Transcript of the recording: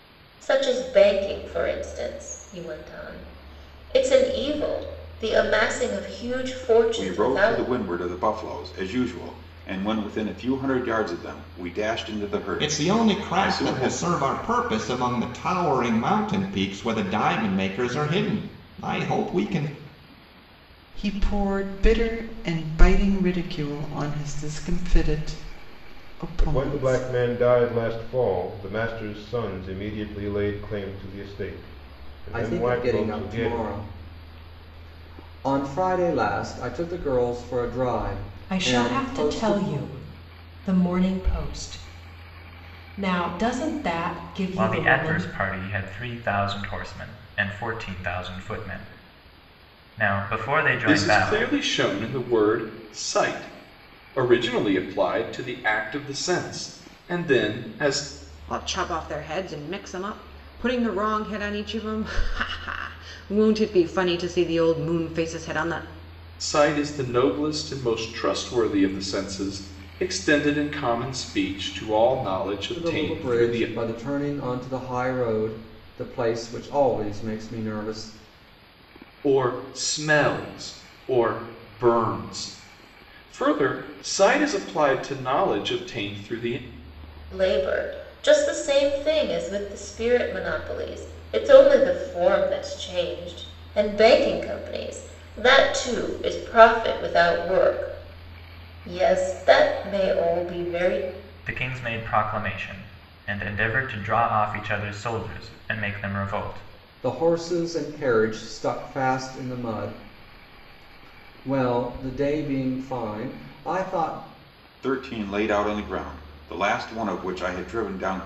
Such as banking, for instance, he went on. It's an evil, the amassing of huge fortunes. We rode to the windward of the buffaloes, as usual, and when within a few hundred yards of them, we dashed into the herd. It's the only crack that will serve our purpose among the towering mountain peaks where the diamond makers are hidden. I hope we can... He poured bitter and biting ridicule on his discomfited opponents. When the black man died last fall, the master's sons immediately laid claim to the estate. I think I'm getting up tomorrow. On Friday last, I took the girls for a drive. I shall have to tell you, the Morning Post. Now, doesn't that give you While the adverse party had 3,000 horsemen and 14,000 footmen. Now, before they joined battle... This is clearly shown in the word sight, originally applied to the act of the sense, and then as... I'll chop off their heads and mix them up, putting the wrong head on each of them. Ha ha! Won't it be funny to see the old Moonface's head on that? Sight is the noblest and most trustworthy of the senses, extended in common speech to all knowledge obtained through the... By the turning onto the high road, the place which always makes me nervous. Or smells, or burns. Further, sight is applied to knowledge obtained through the... labor. Just the same thing as with the spirit monopolies. It's only the form that's changed. And banking companies. That, too, is profit without work. Yes, that may all be very... The kings made proclamation, and endeavored to draw off each other's soldiers, and make them revolt. The horses and carriage stuck fast in the mud. Well, the day being fine, I thought... 13 laid out on the ground, the last one of which I had driven down